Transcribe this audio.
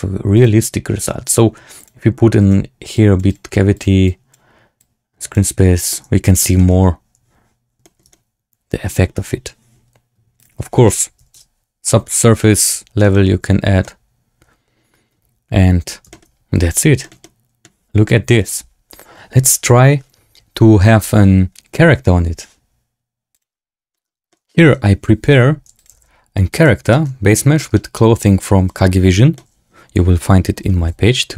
realistic results. So if we put in here a bit cavity, screen space, we can see more the effect of it. Of course, subsurface level you can add, and that's it. Look at this. Let's try to have a character on it. Here I prepare a character base mesh with clothing from Kage Vision. You will find it in my page too.